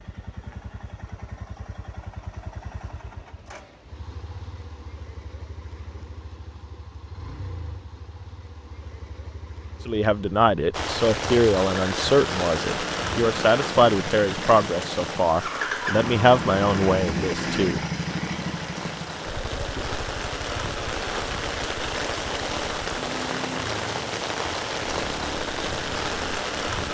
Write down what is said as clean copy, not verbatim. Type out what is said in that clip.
Have denied it. So ethereal and uncertain was it. You are satisfied with Harry's progress so far. Let me have my own way in this too.